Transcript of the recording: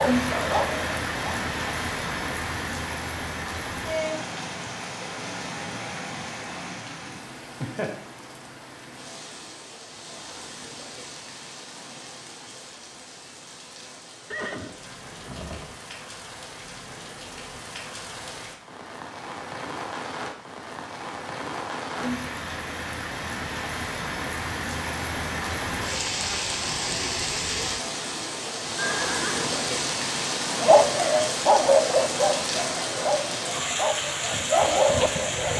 (no speech)